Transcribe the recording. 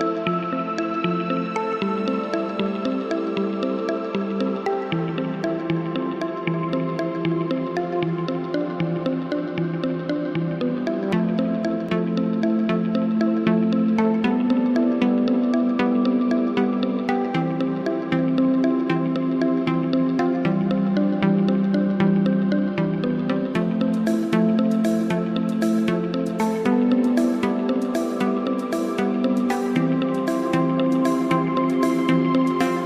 (no speech)